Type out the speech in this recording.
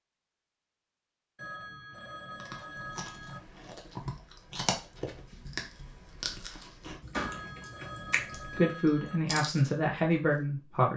Good food and the absence of that heavy burden, poverty.